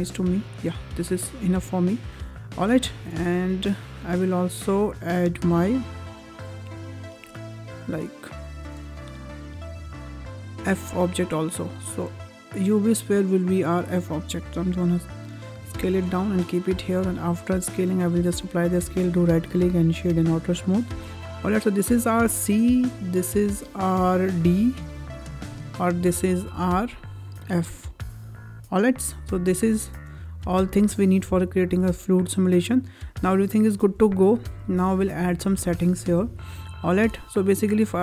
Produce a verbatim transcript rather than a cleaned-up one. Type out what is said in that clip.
to me. Yeah, this is enough for me. All right, and I will also add my like F object also. So U V sphere will be our F object. So I'm gonna scale it down and keep it here, and after scaling I will just apply the scale, do right click and shade and auto smooth. Alright, so this is our C, this is our D, or this is our F. Alright, so this is all things we need for creating a fluid simulation. Now everything is good to go. Now we'll add some settings here. Alright, so basically for